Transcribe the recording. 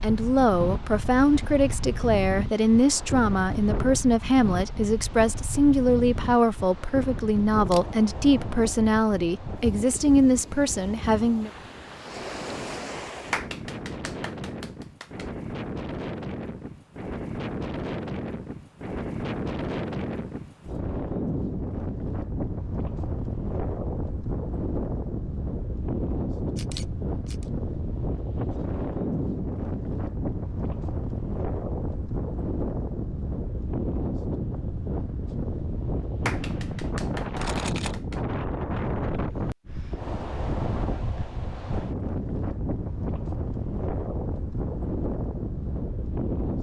And lo, profound critics declare that in this drama, in the person of Hamlet, is expressed singularly powerful, perfectly novel, and deep personality, existing in this person having no